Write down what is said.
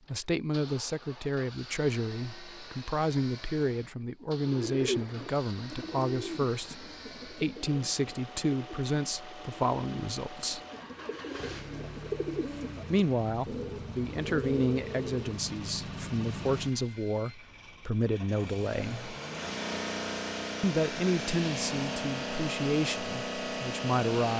A statement of the Secretary of the Treasury, comprising the period from the organization of the government to August 1st, 1862, presents the following results. Meanwhile, the intervening exigencies from the fortunes of war permitted no delay. That any tendency to depreciation which might arise